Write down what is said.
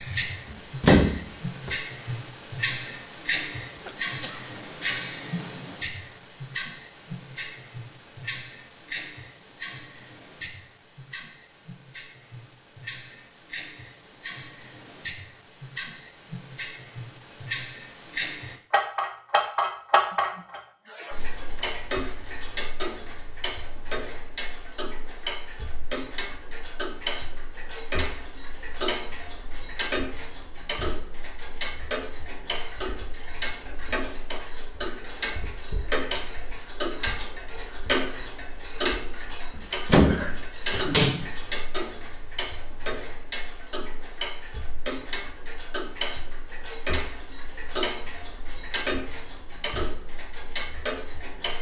(no speech)